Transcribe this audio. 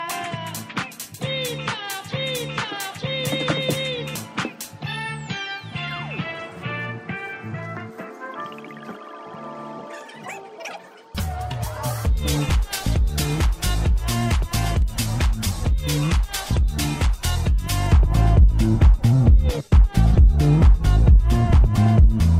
(no speech)